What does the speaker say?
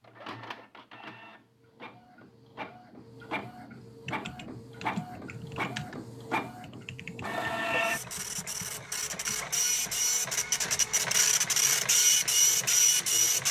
(no speech)